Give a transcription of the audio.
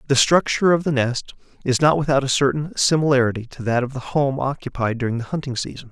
The structure of the nest is not without a certain similarity to that of the home occupied during the hunting season.